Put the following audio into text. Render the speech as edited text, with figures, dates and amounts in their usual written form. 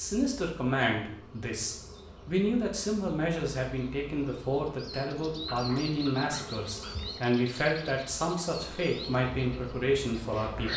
Sinister command this. We knew that similar measures had been taken before the terrible Armenian massacres, and we felt that some such fate might be in preparation for our people.